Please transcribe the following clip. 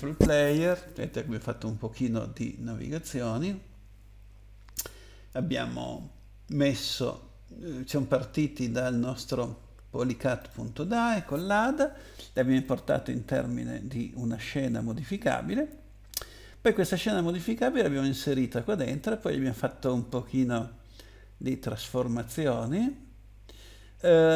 sul player, vedete che abbiamo fatto un pochino di navigazioni, abbiamo messo, siamo partiti dal nostro polycat.dae con l'ADA, l'abbiamo importato in termine di una scena modificabile, poi questa scena modificabile l'abbiamo inserita qua dentro e poi abbiamo fatto un pochino di trasformazioni.